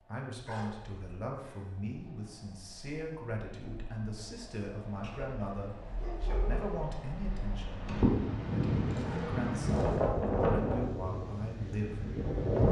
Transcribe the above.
I responded to her love for me with sincere gratitude, and the sister of my grandmother shall never want any attention, but her grandson will render while I live.